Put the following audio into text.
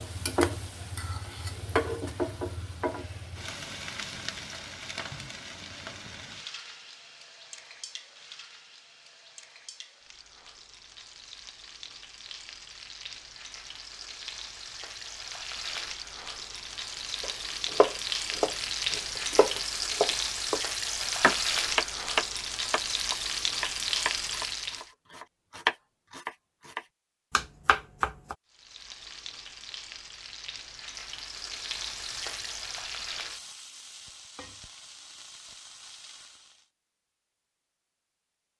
(no speech)